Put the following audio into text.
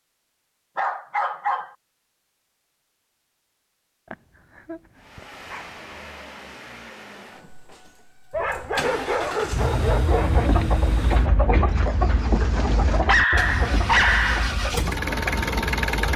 (no speech)